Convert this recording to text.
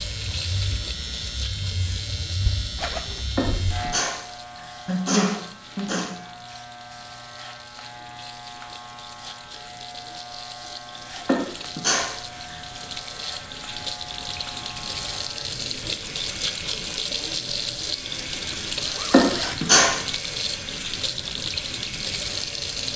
(no speech)